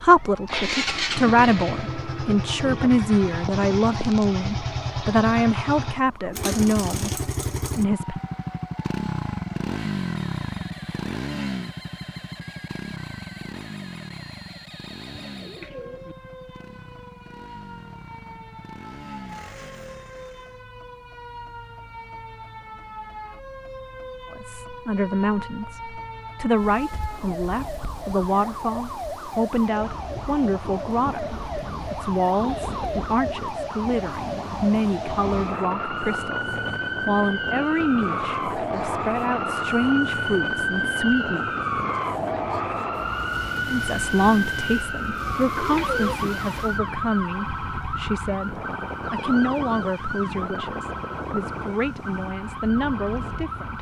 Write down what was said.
Hop, little cricket, to Ratibor, and chirp in his ear that I love him only, but that I am held captive by the gnome in his under the mountains. To the right and left of the waterfall opened out wonderful grotto, its walls and arches glittering with many-colored rock crystals, while in every niche were spread out strange fruits and sweetmeats. The princess longed to taste them. "Your constancy has overcome me," she said. "I can no longer oppose your wishes. With great annoyance, the number was different.